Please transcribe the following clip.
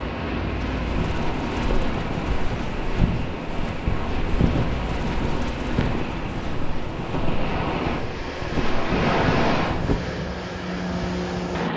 (no speech)